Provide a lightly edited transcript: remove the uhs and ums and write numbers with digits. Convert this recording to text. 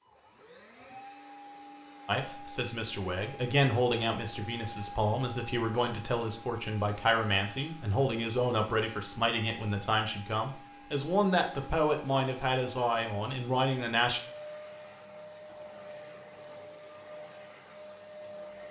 "Wife," says Mr. Wegg, again holding out Mr. Venus's palm as if he were going to tell his fortune by chiromancy, and holding his own up ready for smiting it when the time should come, "there's one that the poet might have had his eye on in writing the national